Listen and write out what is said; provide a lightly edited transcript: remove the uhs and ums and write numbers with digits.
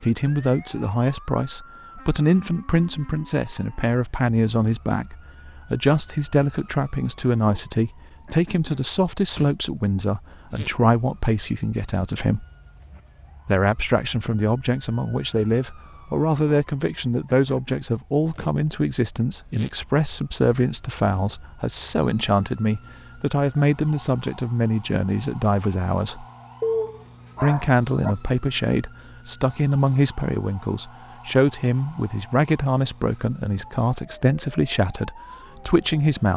feed him with oats at the highest price, put an infant prince and princess in a pair of panniers on his back, adjust his delicate trappings to a nicety, take him to the softest slopes at Windsor, and try what pace you can get out of him. Their abstraction from the objects among which they live, or rather their conviction that those objects have all come into existence in express subservience to fowls, has so enchanted me that I have made them the subject of many journeys at divers hours. A ring candle in a paper shade, stuck in among his periwinkles, showed him, with his ragged harness broken and his cart extensively shattered, twitching his mouth